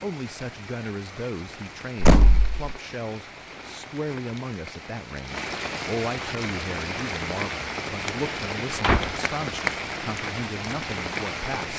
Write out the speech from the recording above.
Only such gunner as those he trained plump shells squarely among us at that range. Oh, I tell you, Harry, he's a marvel. Bud looked and listened with astonishment, comprehending nothing of what passed.